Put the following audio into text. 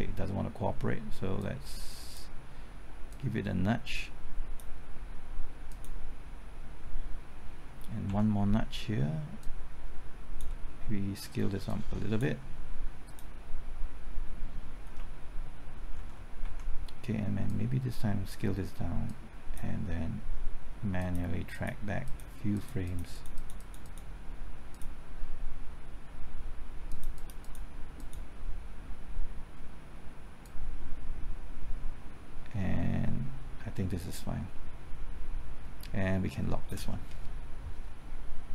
it doesn't want to cooperate, so let's give it a nudge, and one more nudge here. Maybe scale this up a little bit. Okay, and then maybe this time scale this down and then manually track back a few frames. And I think this is fine, and we can lock this one.